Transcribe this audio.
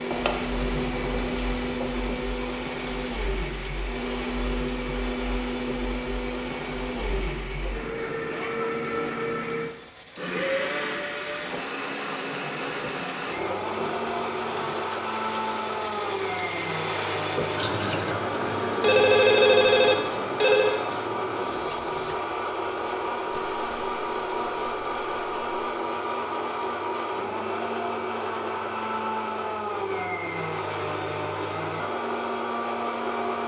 (no speech)